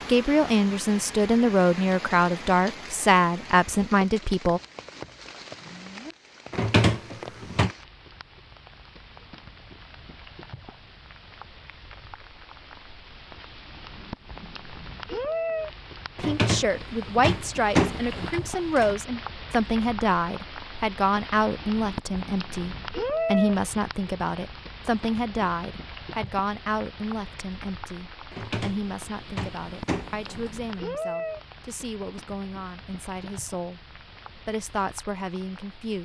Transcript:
Gabriel Anderson stood in the road near a crowd of dark, sad, absent-minded people. Pink shirt with white stripes and a crimson rose, and something had died, had gone out and left him empty. And he must not think about it. Something had died, had gone out and left him empty. And he must not think about it. Tried to examine himself, to see what was going on inside his soul. But his thoughts were heavy and confused.